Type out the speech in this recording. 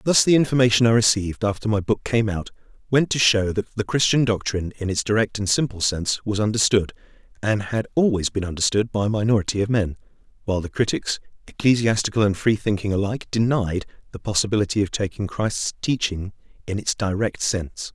Thus the information I received after my book came out went to show that the Christian doctrine in its direct and simple sense was understood, and had always been understood by a minority of men, while the critics, ecclesiastical and free-thinking alike, denied the possibility of taking Christ's teaching in its direct sense.